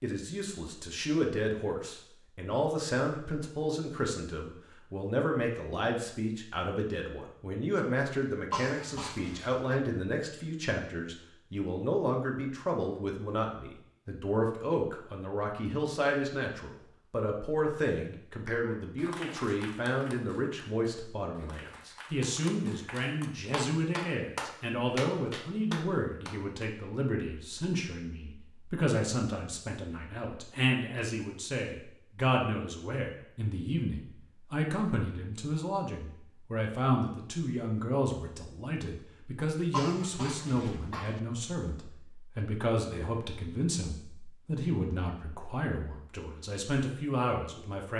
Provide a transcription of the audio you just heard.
It is useless to shoe a dead horse, and all the sound principles in Christendom will never make a live speech out of a dead one. When you have mastered the mechanics of speech outlined in the next few chapters, you will no longer be troubled with monotony. The dwarfed oak on the rocky hillside is natural, but a poor thing compared with the beautiful tree found in the rich, moist bottomlands. He assumed his grand Jesuitic airs, and although with honeyed word he would take the liberty of censuring me, because I sometimes spent a night out, and, as he would say, God knows where, in the evening, I accompanied him to his lodging, where I found that the 2 young girls were delighted because the young Swiss nobleman had no servant, and because they hoped to convince him that he would not require one. Afterwards, I spent a few hours with my friend